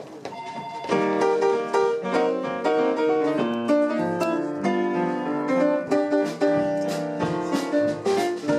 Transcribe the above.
(no speech)